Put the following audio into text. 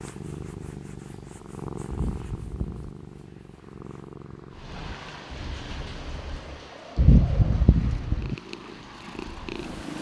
(no speech)